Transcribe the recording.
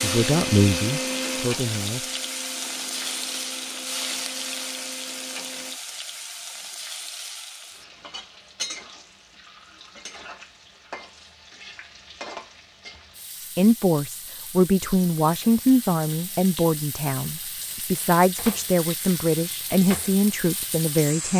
We got Movie, Purple House. In force were between Washington's army and Bordentown, besides which there were some British and Hessian troops in the very town.